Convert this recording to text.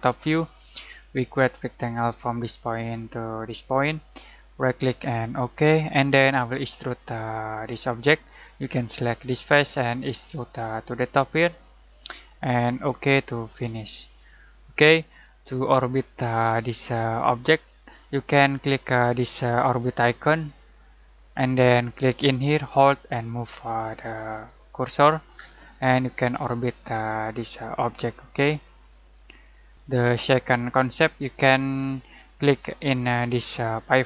top view, we create rectangle from this point to this point. Right click and OK, and then I will extrude this object. You can select this face and extrude to the top here, and OK to finish. Okay, to orbit this object, you can click this orbit icon and then click in here, hold and move the cursor, and you can orbit this object. Okay, the second concept, you can click in this